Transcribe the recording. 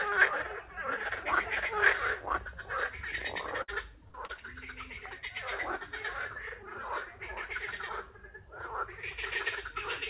(no speech)